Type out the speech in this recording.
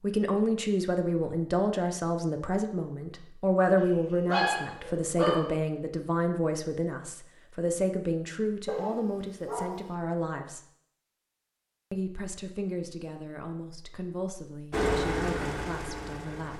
We can only choose whether we will indulge ourselves in the present moment or whether we will renounce that for the sake of obeying the divine voice within us, for the sake of being true to all the motives that sanctify our lives. Maggie pressed her fingers together almost convulsively as she held them clasped on her lap.